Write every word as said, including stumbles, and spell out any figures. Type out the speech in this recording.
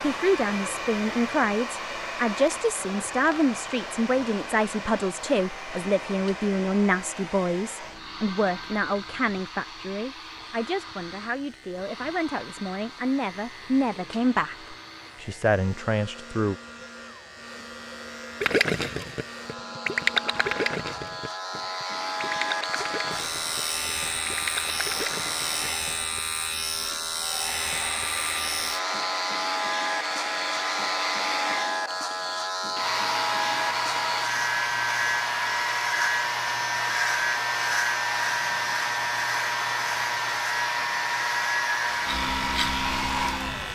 He threw down his spoon and cried, "I'd just as soon starve in the streets and wade in its icy puddles too, as live here with you and your nasty boys, and work in that old canning factory. I just wonder how you'd feel if I went out this morning and never, never came back." She sat entranced through.